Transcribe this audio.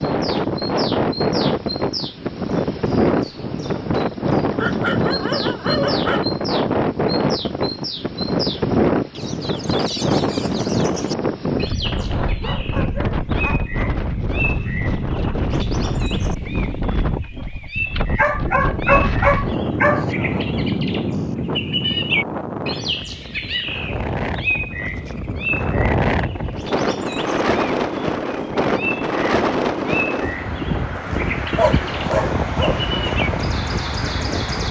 (no speech)